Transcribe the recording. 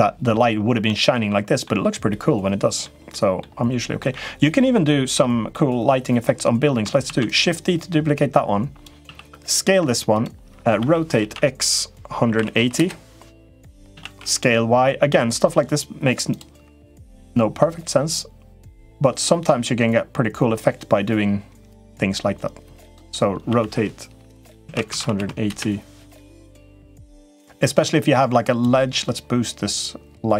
that the light would have been shining like this, but it looks pretty cool when it does. So I'm usually okay. You can even do some cool lighting effects on buildings. Let's do Shift-D to duplicate that one. Scale this one. Rotate X 180. Scale Y. Again, stuff like this makes no perfect sense, but sometimes you can get pretty cool effect by doing things like that. So rotate X 180. Especially if you have like a ledge. Let's boost this light